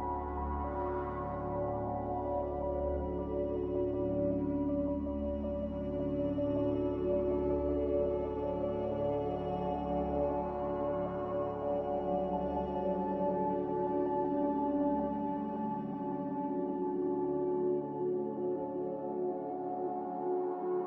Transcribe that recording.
(no speech)